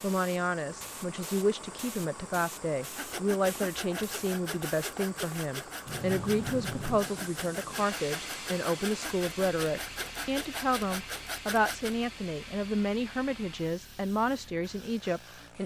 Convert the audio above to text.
Romanianus, much as he wished to keep him at Tagaste, realized that a change of scene would be the best thing for him, and agreed to his proposal to return to Carthage and open a school of rhetoric, and to tell them about St. Anthony and of the many hermitages and monasteries in Egypt, and